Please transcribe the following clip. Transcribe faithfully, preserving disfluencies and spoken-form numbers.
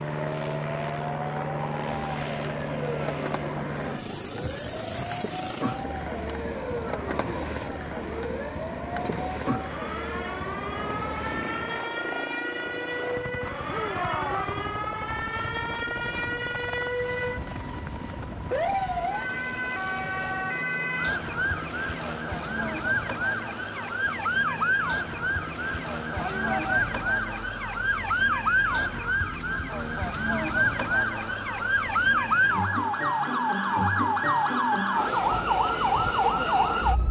(no speech)